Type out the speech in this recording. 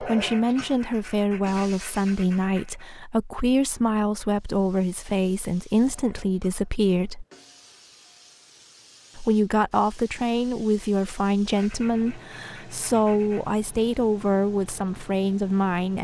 When she mentioned her farewell of Sunday night, a queer smile swept over his face and instantly disappeared. When you got off the train with your fine gentleman, so I stayed over with some friends of mine